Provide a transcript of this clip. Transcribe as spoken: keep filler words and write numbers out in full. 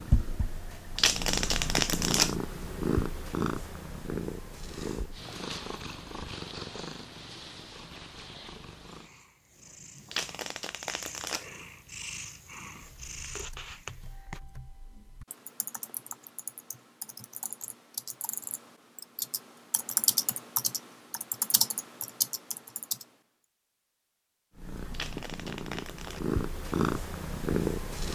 (no speech)